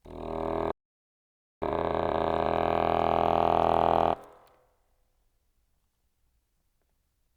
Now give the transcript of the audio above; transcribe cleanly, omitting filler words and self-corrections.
(no speech)